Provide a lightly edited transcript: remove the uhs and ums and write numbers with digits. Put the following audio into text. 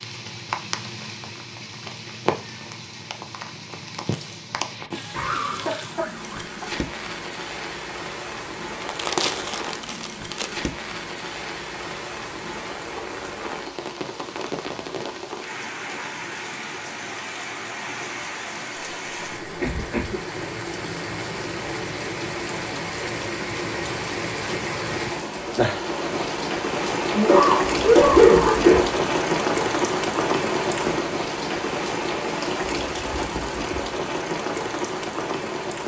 (no speech)